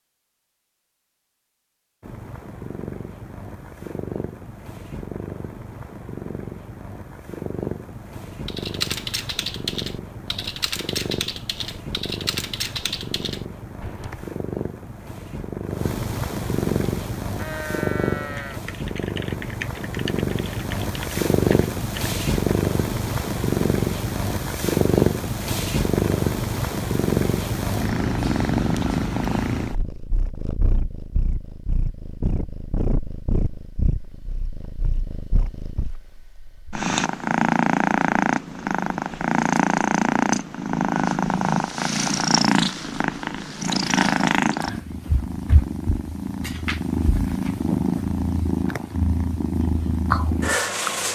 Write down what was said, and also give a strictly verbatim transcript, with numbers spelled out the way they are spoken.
(no speech)